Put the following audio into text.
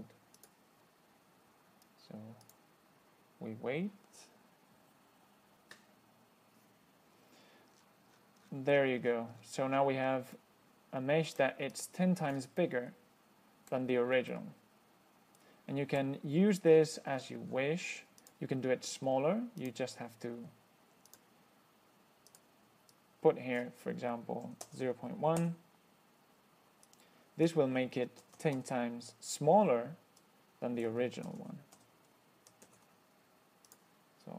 So we wait. There you go. So now we have a mesh that it's 10 times bigger than the original. And you can use this as you wish. You can do it smaller. You just have to put here, for example, 0.1. This will make it 10 times smaller than the original one. So